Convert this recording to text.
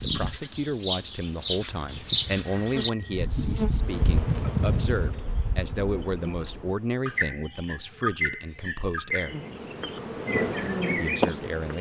The prosecutor watched him the whole time, and only when he had ceased speaking, observed, as though it were the most ordinary thing with the most frigid and composed air. He observed Aaron